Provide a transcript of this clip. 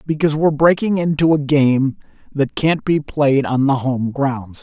because we're breaking into a game that can't be played on the home grounds.